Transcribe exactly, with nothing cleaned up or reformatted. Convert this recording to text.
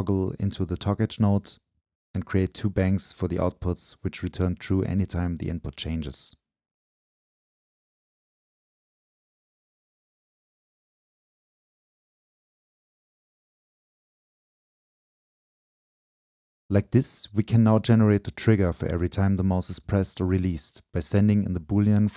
toggle into the TogEdge node and create two banks for the outputs which return true anytime the input changes. Like this, we can now generate the trigger for every time the mouse is pressed or released by sending in the boolean